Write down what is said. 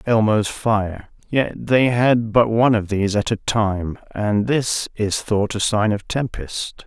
Elmo's fire. Yet they had but one of these at a time, and this is thought a sign of tempest.